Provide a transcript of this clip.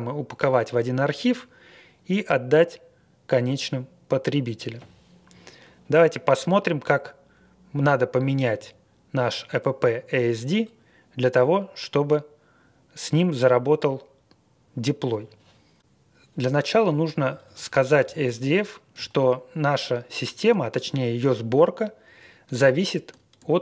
упаковать в один архив и отдать конечным потребителям. Давайте посмотрим, как надо поменять наш app.asd для того, чтобы с ним заработал деплой. Для начала нужно сказать SDF, что наша система, а точнее ее сборка, зависит от